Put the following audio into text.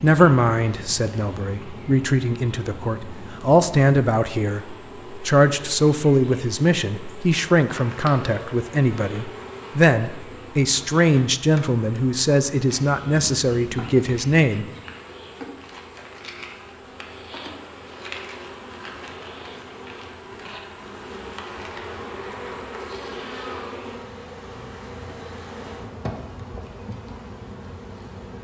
"Never mind," said Melbury, retreating into the court. "I'll stand about here." Charged so fully with his mission, he shrank from contact with anybody. Then, "A strange gentleman who says it is not necessary to give his name."